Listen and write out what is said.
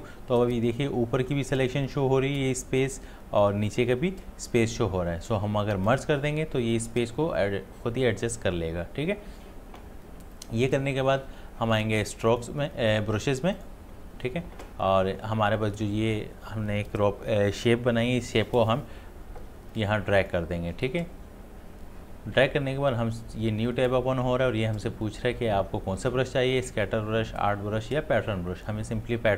तो अभी देखिए ऊपर की भी सिलेक्शन शो हो रही है ये स्पेस, और नीचे का भी स्पेस शो हो रहा है। सो हम अगर मर्ज कर देंगे तो ये स्पेस को खुद ही एडजस्ट कर लेगा, ठीक है। ये करने के बाद हम आएंगे स्ट्रोक्स में, ब्रशेज़ में, ठीक है। और हमारे पास जो ये हमने एक क्रॉप शेप बनाई है, इस शेप को हम यहाँ ड्रैग कर देंगे, ठीक है। ड्रैग करने के बाद हम ये न्यू टैब ओपन हो रहा है और ये हमसे पूछ रहा है कि आपको कौन सा ब्रश चाहिए, स्कैटर ब्रश, आर्ट ब्रश या पैटर्न ब्रश। हमें सिंपली पैटर्न